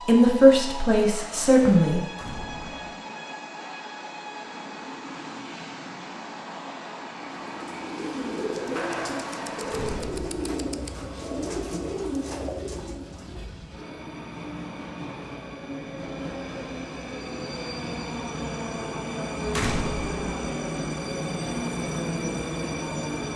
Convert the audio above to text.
In the first place, certainly.